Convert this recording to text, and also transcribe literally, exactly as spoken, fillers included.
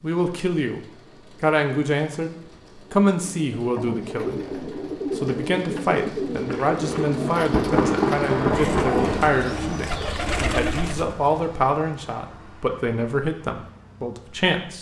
We will kill you, Kara and Guja answered. Come and see who will do the killing. So they began to fight, and the Raja's men fired their guns at Kara and Guja until they were tired of shooting, and had used up all their powder and shot, but they never hit them. Bolt of chance.